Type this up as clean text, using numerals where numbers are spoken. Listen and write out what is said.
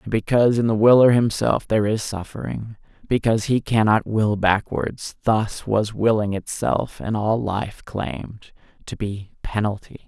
because in the willer himself there is suffering, because he cannot will backwards, thus was willing itself and all life claimed to be penalty.